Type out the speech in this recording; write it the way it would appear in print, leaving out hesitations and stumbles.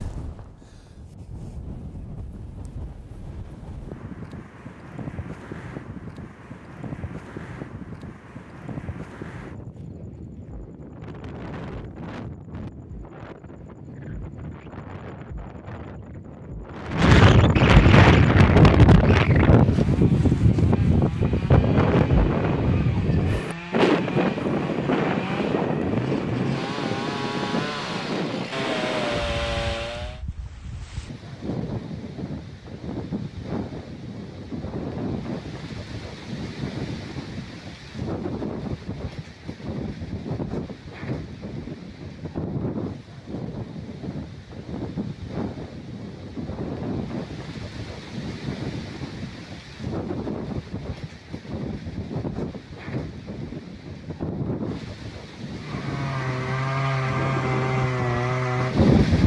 (no speech)